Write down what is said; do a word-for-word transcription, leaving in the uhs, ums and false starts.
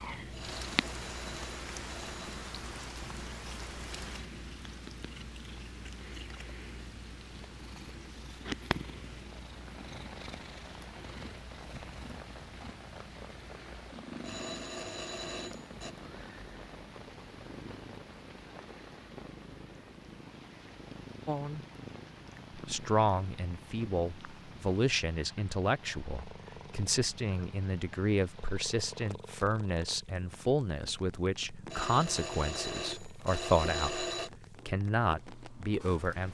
Strong and feeble volition is intellectual, consisting in the degree of persistent firmness and fullness with which consequences are thought out, cannot be overemphasized.